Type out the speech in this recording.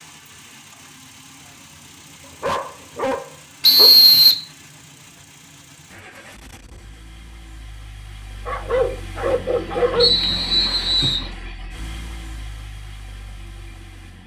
(no speech)